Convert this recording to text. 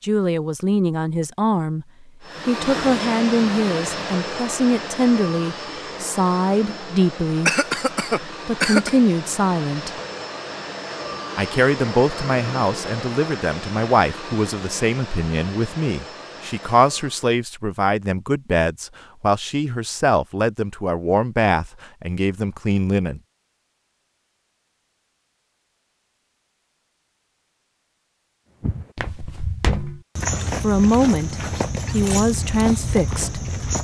Julia was leaning on his arm. He took her hand in his and, pressing it tenderly, sighed deeply, but continued silent. I carried them both to my house and delivered them to my wife, who was of the same opinion with me. She caused her slaves to provide them good beds, while she herself led them to our warm bath and gave them clean linen. For a moment, he was transfixed.